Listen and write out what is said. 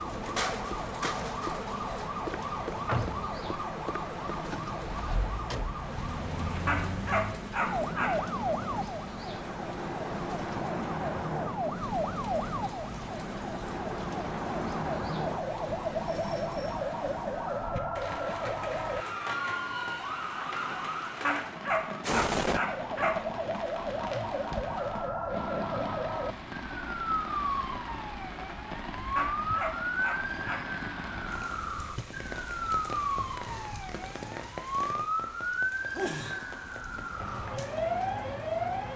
(no speech)